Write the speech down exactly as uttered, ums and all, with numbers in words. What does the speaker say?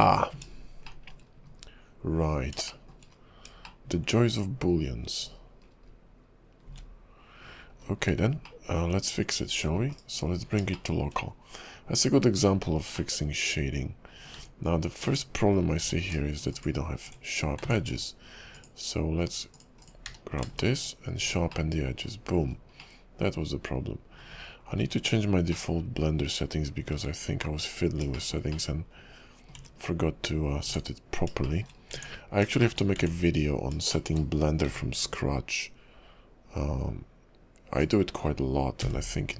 Ah. Right. The joys of booleans. Okay then, uh, let's fix it, shall we? So let's bring it to local. That's a good example of fixing shading. Now the first problem I see here is that we don't have sharp edges. So let's grab this and sharpen the edges. Boom. That was the problem. I need to change my default Blender settings because I think I was fiddling with settings and forgot to uh, set it properly. I actually have to make a video on setting Blender from scratch. Um, I do it quite a lot and I think